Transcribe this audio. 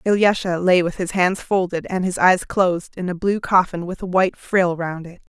Ilyasha lay with his hands folded and his eyes closed in a blue coffin with a white frill round it.